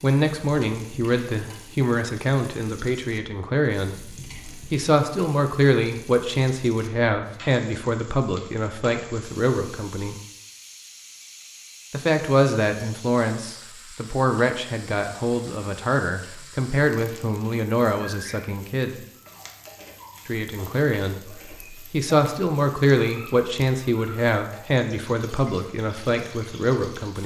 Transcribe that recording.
When next morning he read the humorous account in the Patriot and Clarion, he saw still more clearly what chance he would have had before the public in a fight with the railroad company. The fact was that in Florence, the poor wretch had got hold of a Tartar, compared with whom Leonora was a sucking kid. Patriot and Clarion, he saw still more clearly what chance he would have had before the public in a fight with the railroad company.